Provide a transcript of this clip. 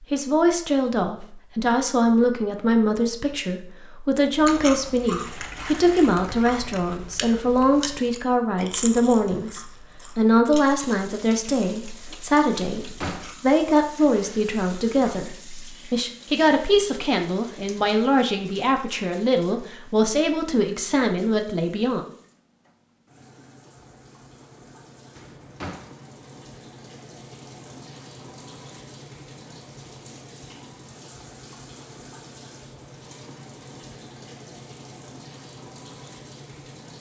His voice trailed off, and I saw him looking at my mother's picture, with the jonquils beneath. He took him out to restaurants and for long street-car rides in the mornings, and on the last night of their stay, Saturday, they got gloriously drunk together. He got a piece of candle, and by enlarging the aperture a little was able to examine what lay beyond.